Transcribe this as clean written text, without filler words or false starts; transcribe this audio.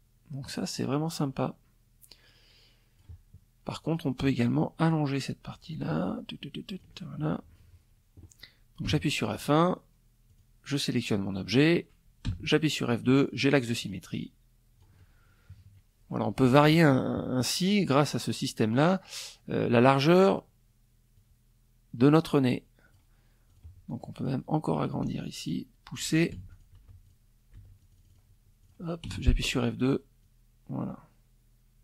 Donc ça c'est vraiment sympa. Par contre on peut également allonger cette partie là. Voilà. Donc j'appuie sur F1, je sélectionne mon objet, j'appuie sur F2, j'ai l'axe de symétrie. Voilà, on peut varier ainsi, grâce à ce système-là, la largeur de notre nez. Donc on peut même encore agrandir ici, pousser. Hop, j'appuie sur F2. Voilà.